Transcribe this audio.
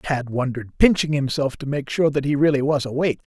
Tad wondered, pinching himself to make sure that he really was awake.